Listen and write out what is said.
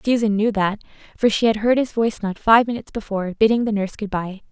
Susan knew that, for she had heard his voice not 5 minutes before, bidding the nurse goodbye.